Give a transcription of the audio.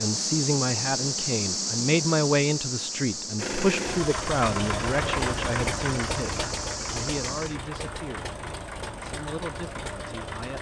and seizing my hat and cane, I made my way into the street and pushed through the crowd in the direction which I had seen him take, for he had already disappeared. With some little difficulty, I at